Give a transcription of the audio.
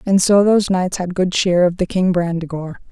And so those knights had good cheer of the King Brandegore.